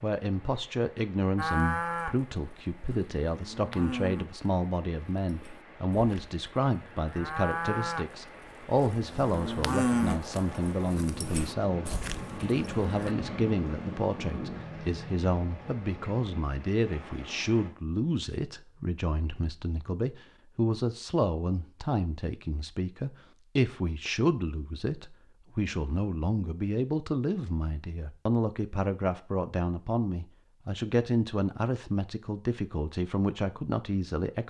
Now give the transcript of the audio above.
where imposture, ignorance and brutal cupidity are the stock in trade of a small body of men, and one is described by these characteristics, all his fellows will recognise something belonging to themselves, and each will have a misgiving that the portrait is his own. "Because, my dear, if we should lose it," rejoined Mr. Nickleby, who was a slow and time-taking speaker, "if we should lose it, we shall no longer be able to live, my dear. Unlucky paragraph brought down upon me. I should get into an arithmetical difficulty from which I could not easily extricate